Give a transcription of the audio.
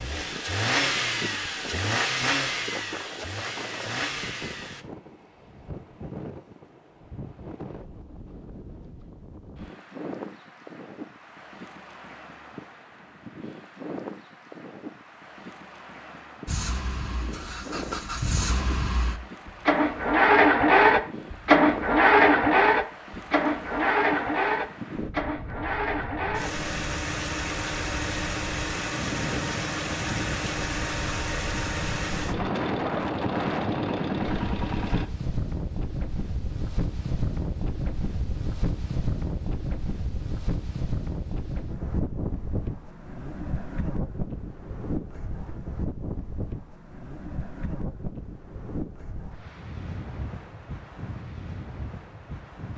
(no speech)